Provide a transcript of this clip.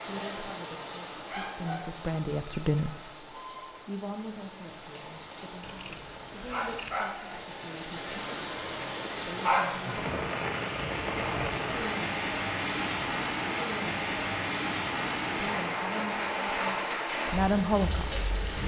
Iedere dag word ik steeds verplicht om te spijnen efter dinner. Yvonne was also updating, sipping her tea, looking a bit sarcastically at her sister. They were simply exhausted. Please, please, please, let me say something. Madame Holocaust,